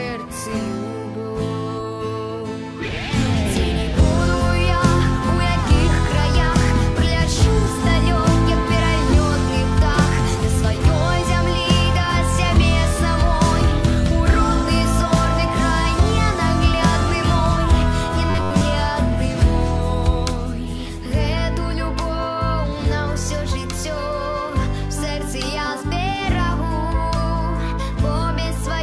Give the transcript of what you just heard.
(no speech)